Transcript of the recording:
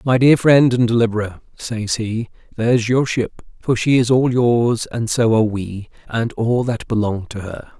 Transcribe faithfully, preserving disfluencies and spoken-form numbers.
"My dear friend and deliverer," says he, "there's your ship, for she is all yours, and so are we, and all that belong to her.